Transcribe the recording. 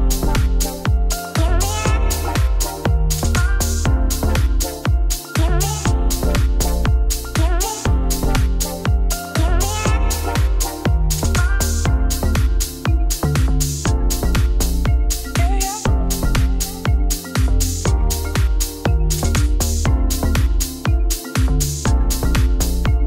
(no speech)